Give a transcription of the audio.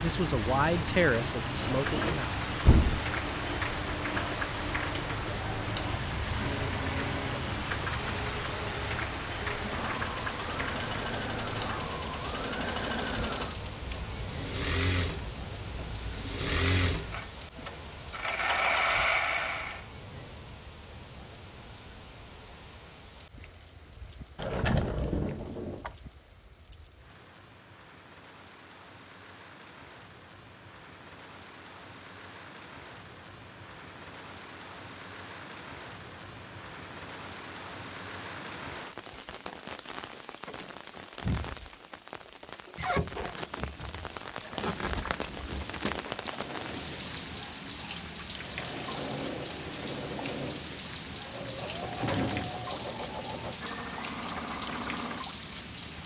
This was a wide terrace of smoke that came out.